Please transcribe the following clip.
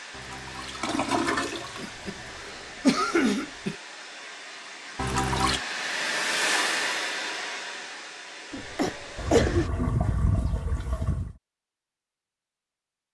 (no speech)